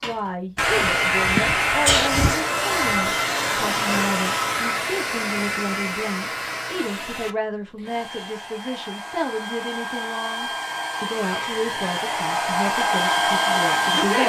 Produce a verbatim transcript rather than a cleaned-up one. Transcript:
Why, California, You seem to look rather blank. Edith, with a rather phlegmatic disposition, seldom did anything wrong. To go out to refresh the class to help us finish a piece of work.